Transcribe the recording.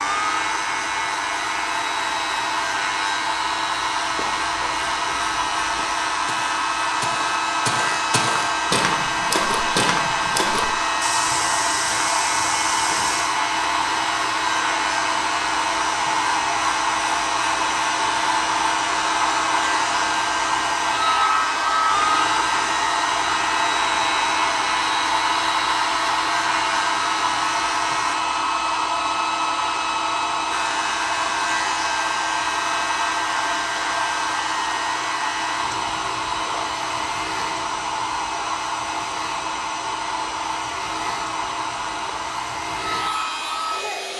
(no speech)